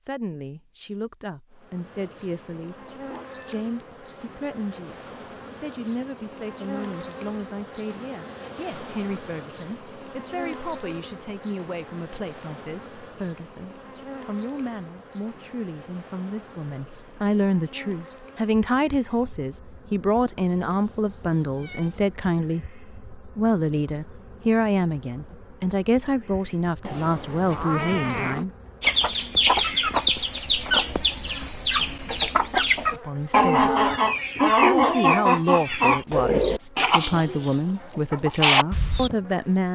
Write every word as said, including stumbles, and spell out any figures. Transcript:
Suddenly, she looked up and said fearfully, "James, he threatened you. He said you'd never be safe a moment as long as I stayed here." "Yes, Henry Ferguson. It's very proper you should take me away from a place like this." "Ferguson, from your manner, more truly than from this woman, I learned the truth." Having tied his horses, he brought in an armful of bundles and said kindly, "Well, Lolita, here I am again, and I guess I've brought enough to last well through haying time." On the stairs. "I still see how lawful it was," replied the woman with a bitter laugh. "Thought of that man